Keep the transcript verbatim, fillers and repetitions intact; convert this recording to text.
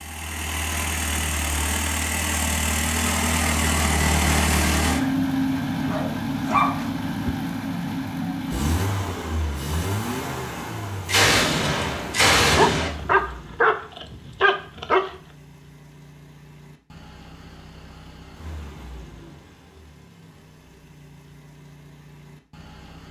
(no speech)